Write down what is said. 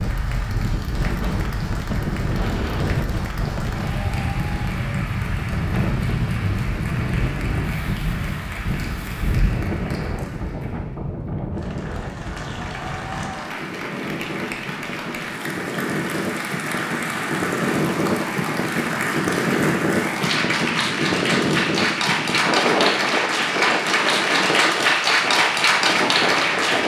(no speech)